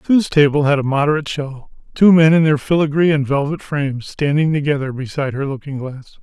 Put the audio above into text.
Sue's table had a moderate show. 2 men in their filigree and velvet frames standing together beside her looking glass.